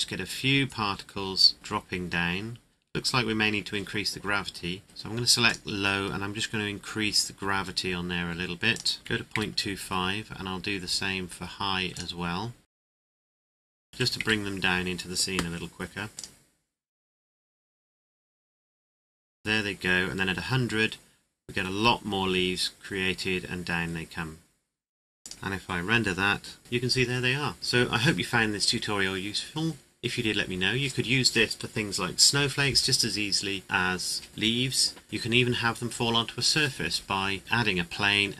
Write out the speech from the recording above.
Just get a few particles dropping down. Looks like we may need to increase the gravity, so I'm going to select low and I'm just going to increase the gravity on there a little bit. Go to 0.25 and I'll do the same for high as well, just to bring them down into the scene a little quicker. There they go, and then at 100 we get a lot more leaves created and down they come. And if I render that, you can see there they are. So I hope you found this tutorial useful. If you did, let me know. You could use this for things like snowflakes just as easily as leaves. You can even have them fall onto a surface by adding a plane